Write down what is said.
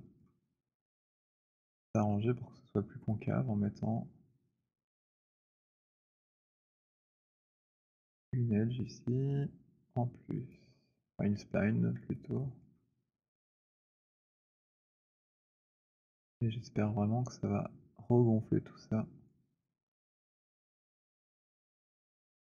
S'arranger pour que ce soit plus concave en mettant une edge ici, en plus, enfin une spline plutôt. Et j'espère vraiment que ça va regonfler tout ça.